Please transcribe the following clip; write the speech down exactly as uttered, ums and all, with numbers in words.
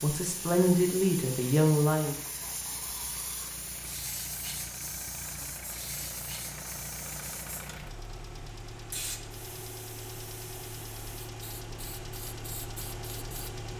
What a splendid leader the young lion.